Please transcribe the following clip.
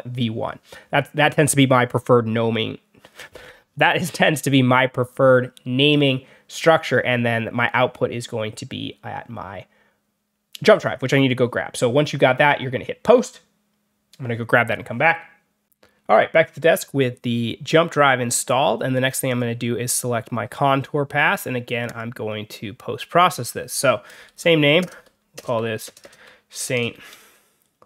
V1. That tends to be my preferred naming. Tends to be my preferred naming structure, and then my output is going to be at my jump drive, which I need to go grab. So once you got that, you're going to hit post. I'm going to go grab that and come back. All right, back to the desk with the jump drive installed, and the next thing I'm going to do is select my contour path, and again, I'm going to post-process this. So same name, we'll call this St.